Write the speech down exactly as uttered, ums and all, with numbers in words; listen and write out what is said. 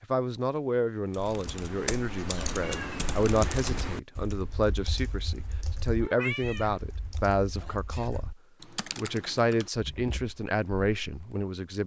If I was not aware of your knowledge and of your energy, my friend, I would not hesitate, under the pledge of secrecy, to tell you everything about it. Baths of Karkala, which excited such interest and admiration when it was exhibited